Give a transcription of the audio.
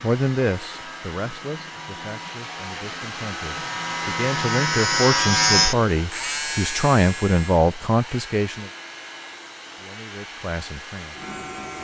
More than this, the restless, the factious, and the discontented began to link their fortunes to a party whose triumph would involve confiscation of the only rich class in France.